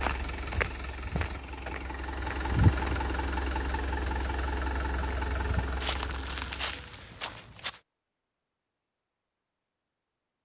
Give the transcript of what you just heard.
(no speech)